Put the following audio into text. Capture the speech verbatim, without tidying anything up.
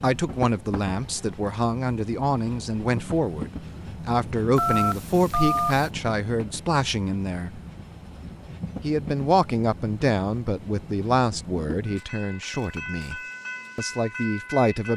I took one of the lamps that were hung under the awnings and went forward. After opening the forepeak hatch, I heard splashing in there. He had been walking up and down, but with the last word he turned short at me. It's like the flight of a